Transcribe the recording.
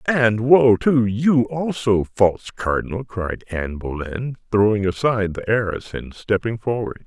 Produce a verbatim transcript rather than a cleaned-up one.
"And woe to you also, false cardinal," cried Anne Boleyn, throwing aside the arras and stepping forward.